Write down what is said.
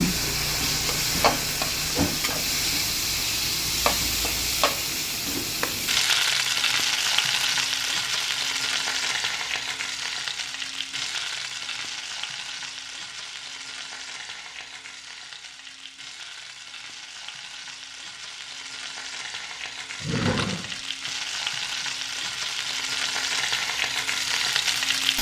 (no speech)